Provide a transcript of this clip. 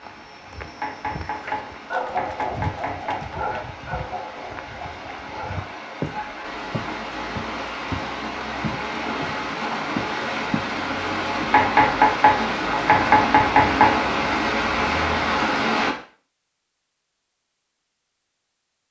(no speech)